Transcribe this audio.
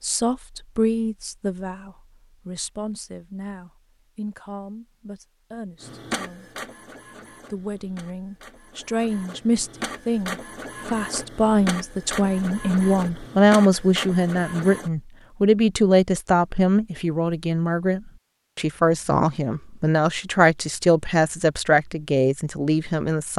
Soft breathes the vow, responsive now, in calm but earnest tone. The wedding ring, strange mystic thing, fast binds the twain in one. But I almost wish you had not written. Would it be too late to stop him if you wrote again, Margaret? She first saw him, but now she tried to steal past his abstracted gaze and to leave him in the